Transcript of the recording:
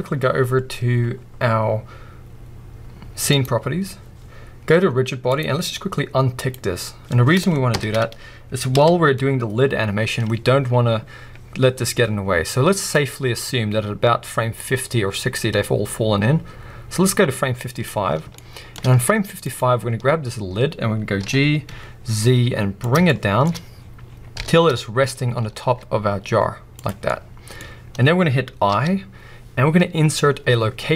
quickly go over to our scene properties, go to rigid body, and let's just quickly untick this. And the reason we want to do that is while we're doing the lid animation, we don't want to let this get in the way. So let's safely assume that at about frame 50 or 60 they've all fallen in. So let's go to frame 55. And on frame 55 we're going to grab this lid and we're going to go G, Z and bring it down till it's resting on the top of our jar like that. And then we're going to hit I and we're going to insert a location